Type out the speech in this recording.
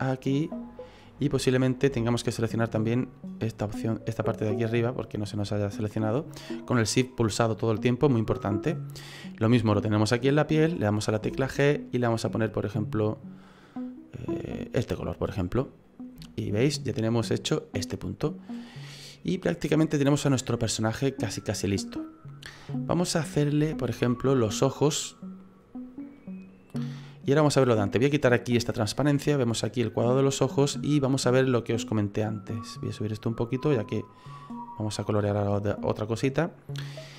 aquí y posiblemente tengamos que seleccionar también esta opción, esta parte de aquí arriba, porque no se nos haya seleccionado, con el Shift pulsado todo el tiempo, muy importante. Lo mismo lo tenemos aquí en la piel, le damos a la tecla G y le vamos a poner, por ejemplo, este color, por ejemplo. Y veis, ya tenemos hecho este punto. Y prácticamente tenemos a nuestro personaje casi listo. Vamos a hacerle, por ejemplo, los ojos. Y ahora vamos a ver lo de antes. Voy a quitar aquí esta transparencia, vemos aquí el cuadrado de los ojos y vamos a ver lo que os comenté antes. Voy a subir esto un poquito ya que vamos a colorear otra cosita.